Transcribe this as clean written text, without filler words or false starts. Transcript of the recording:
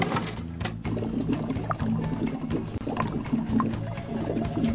(no speech)